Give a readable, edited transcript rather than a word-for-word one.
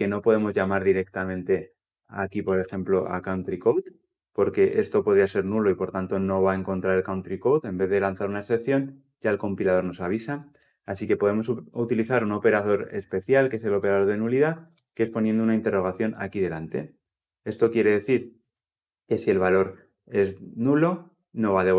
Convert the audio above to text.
que no podemos llamar directamente aquí, por ejemplo, a country code, porque esto podría ser nulo y por tanto no va a encontrar el country code. En vez de lanzar una excepción, ya el compilador nos avisa. Así que podemos utilizar un operador especial, que es el operador de nulidad, que es poniendo una interrogación aquí delante. Esto quiere decir que si el valor es nulo, no va a devolver